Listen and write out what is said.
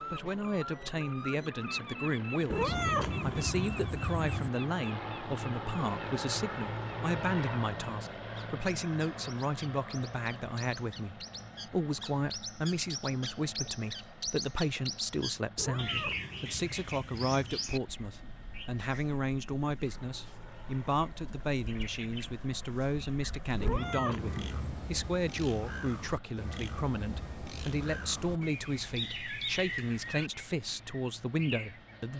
But when I had obtained the evidence of the groom, Wills, I perceived that the cry from the lane or from the park was a signal. I abandoned my task, replacing notes and writing block in the bag that I had with me. All was quiet, and Mrs. Weymouth whispered to me that the patient still slept soundly. At 6 o'clock arrived at Portsmouth, and having arranged all my business, embarked at the bathing machines with Mr. Rose and Mr. Canning, who dined with me. His square jaw grew truculently prominent, and he leapt stormily to his feet, shaking his clenched fist towards the window.